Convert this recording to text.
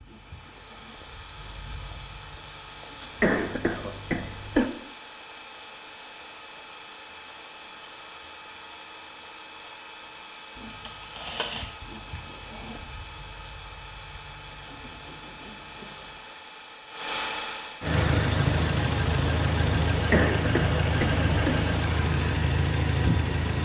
(no speech)